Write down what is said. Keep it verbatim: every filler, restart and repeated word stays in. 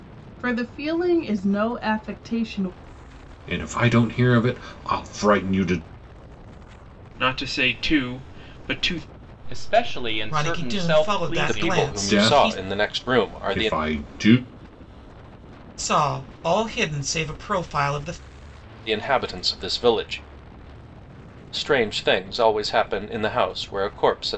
For the feeling is no affectation. And if I don't hear of it, I'll frighten you to... Not to say two, but two... Especially in Ronnie, certain self-pleasing... The people whom you saw in the next room are the... If I do... Saw, all hidden save a profile of the... The inhabitants of this village. Strange things always happen in the house where a corpse...